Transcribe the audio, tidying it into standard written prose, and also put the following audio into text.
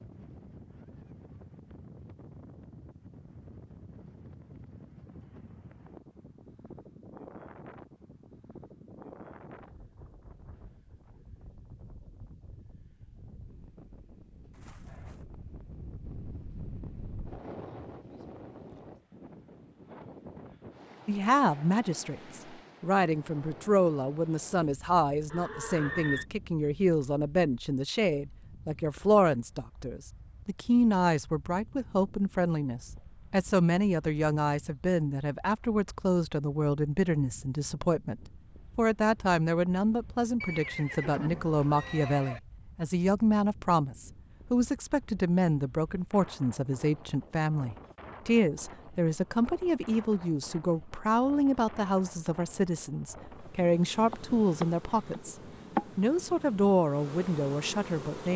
We have magistrates. Riding from Petrola when the sun is high is not the same thing as kicking your heels on a bench in the shade, like your Florence doctors." The keen eyes were bright with hope and friendliness, as so many other young eyes have been that have afterwards closed on the world in bitterness and disappointment. For at that time there were none but pleasant predictions about Niccolo Machiavelli as a young man of promise, who was expected to mend the broken fortunes of his ancient family. "'Tis, there is a company of evil youths who go prowling about the houses of our citizens, carrying sharp tools in their pockets. No sort of door or window or shutter but they